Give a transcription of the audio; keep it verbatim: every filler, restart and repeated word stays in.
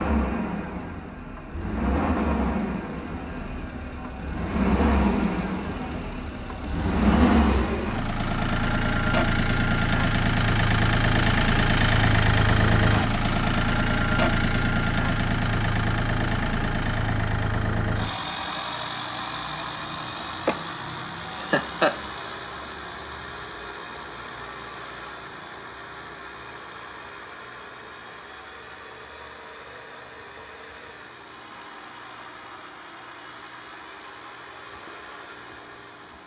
(no speech)